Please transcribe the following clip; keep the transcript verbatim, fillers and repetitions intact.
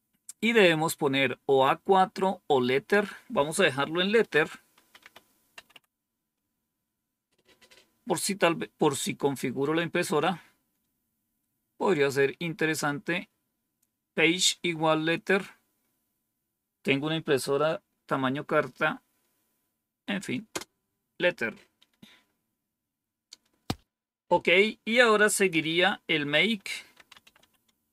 Y debemos poner o A cuatro o letter. Vamos a dejarlo en letter. Por si, tal vez, por si configuro la impresora. Podría ser interesante. Page igual letter. Tengo una impresora tamaño carta. En fin. Letter. Ok. Y ahora seguiría el make.